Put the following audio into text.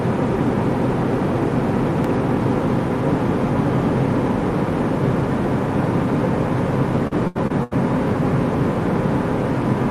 (no speech)